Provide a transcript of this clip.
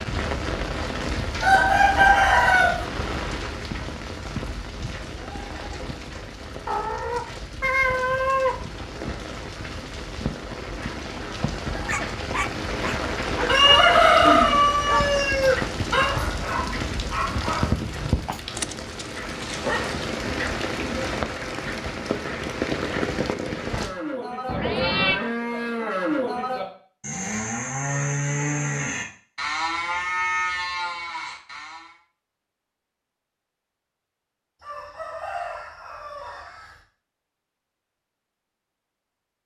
(no speech)